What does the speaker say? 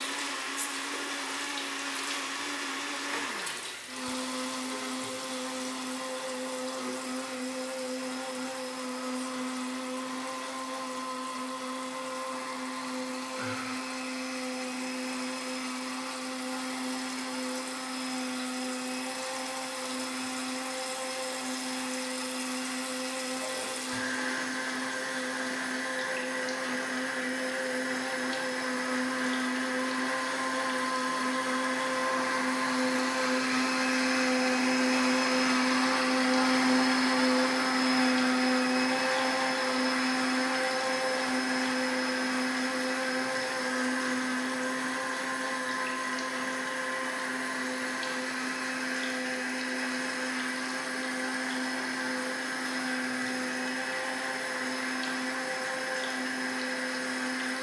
(no speech)